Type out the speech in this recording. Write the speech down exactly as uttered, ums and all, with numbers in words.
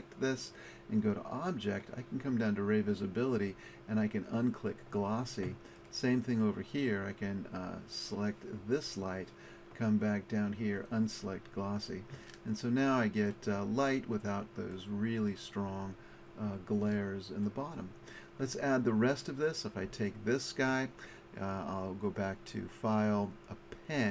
this and go to Object, I can come down to Ray Visibility and I can unclick Glossy. Same thing over here. I can uh, select this light, come back down here, unselect Glossy. And so now I get uh, light without those really strong uh, glares in the bottom. Let's add the rest of this. If I take this guy, uh, I'll go back to File,